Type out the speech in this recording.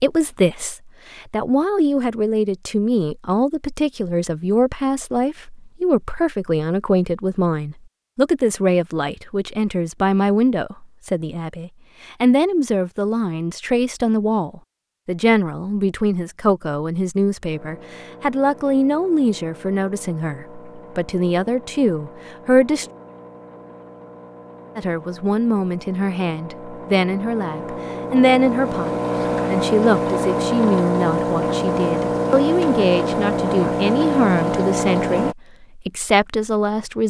It was this, that while you had related to me all the particulars of your past life, you were perfectly unacquainted with mine. Look at this ray of light which enters by my window, said the abbé, and then observe the lines traced on the wall. The general, between his cocoa and his newspaper, had luckily no leisure for noticing her, but to the other two, her letter was one moment in her hand, then in her lap, and then in her pocket, and she looked as if she knew not what she did. Will you engage not to do any harm to the sentry, except as a last resort?